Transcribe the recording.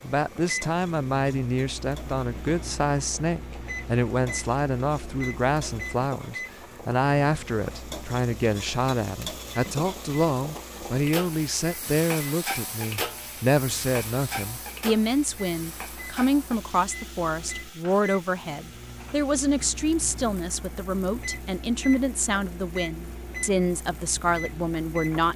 About this time I mighty near stepped on a good-sized snake, and it went sliding off through the grass and flowers, and I after it, trying to get a shot at him. I talked along, but he only sat there and looked at me, never said nothing. The immense wind, coming from across the forest, roared overhead. There was an extreme stillness with the remote and intermittent sound of the wind. Sins of the Scarlet Woman were not